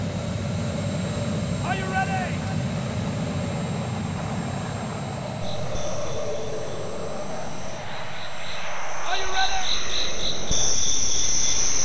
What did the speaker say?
Are you ready? Are you ready?